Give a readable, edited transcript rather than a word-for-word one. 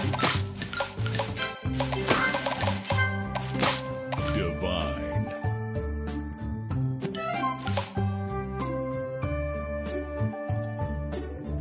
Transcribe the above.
(no speech)